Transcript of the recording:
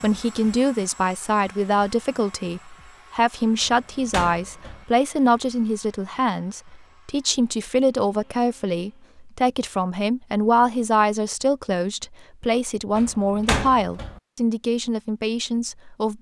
When he can do this by sight without difficulty, have him shut his eyes, place an object in his little hands, teach him to feel it over carefully, take it from him, and while his eyes are still closed, place it once more in the pile. Indication of impatience, of